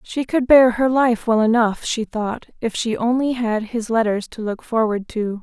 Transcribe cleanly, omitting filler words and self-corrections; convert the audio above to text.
She could bear her life well enough, she thought, if she only had his letters to look forward to.